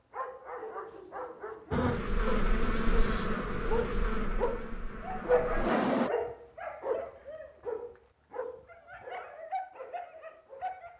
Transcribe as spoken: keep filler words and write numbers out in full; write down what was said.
(no speech)